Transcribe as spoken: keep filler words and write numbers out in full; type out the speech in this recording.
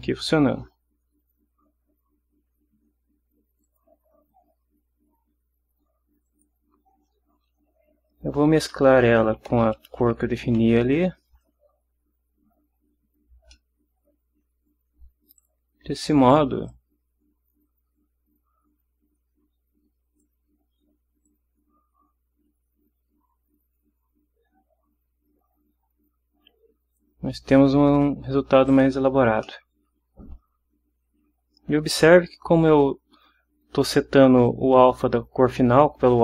Aqui funcionando. Eu vou mesclar ela com a cor que eu defini ali. Desse modo, nós temos um resultado mais elaborado. E observe que como eu estou setando o alfa da cor final pelo